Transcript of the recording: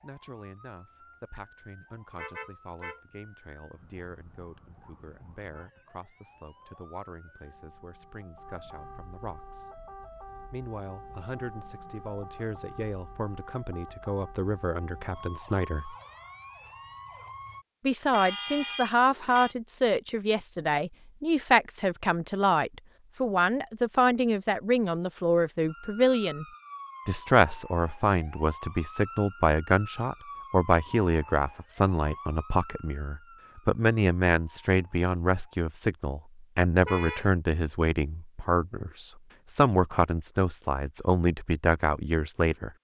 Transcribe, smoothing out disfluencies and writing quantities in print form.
Naturally enough, the pack train unconsciously follows the game trail of deer and goat and cougar and bear across the slope to the watering places where springs gush out from the rocks. Meanwhile, 160 volunteers at Yale formed a company to go up the river under Captain Snyder. Besides, since the half-hearted search of yesterday, new facts have come to light. For one, the finding of that ring on the floor of the pavilion. Distress or a find was to be signaled by a gunshot or by heliograph of sunlight on a pocket mirror, but many a man strayed beyond rescue of signal and never returned to his waiting partners. Some were caught in snowslides only to be dug out years later.